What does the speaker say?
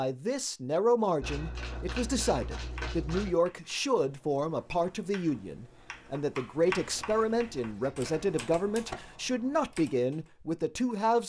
By this narrow margin, it was decided that New York should form a part of the Union, and that the great experiment in representative government should not begin with the two halves